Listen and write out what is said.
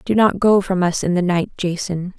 Do not go from us in the night, Jason.